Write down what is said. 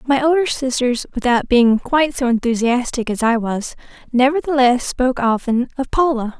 My older sisters, without being quite so enthusiastic as I was, nevertheless spoke often of Paula.